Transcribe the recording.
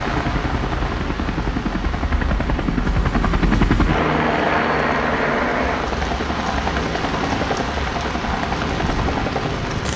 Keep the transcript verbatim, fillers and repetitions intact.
(no speech)